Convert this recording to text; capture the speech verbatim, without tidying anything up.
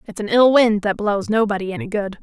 It's an ill wind that blows nobody any good.